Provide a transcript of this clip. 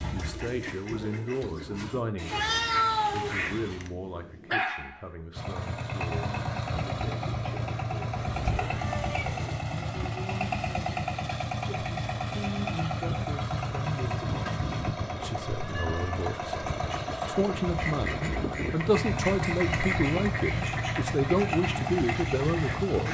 Eustacia was indoors in the dining room, which was really more like a kitchen, having a stone floor and a gated chimney corner. She said in a low voice. Fortunate man, and doesn't try to make people like it, which they don't wish to do of their own accord.